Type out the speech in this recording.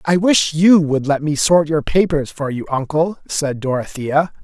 "I wish you would let me sort your papers for you, Uncle," said Dorothea.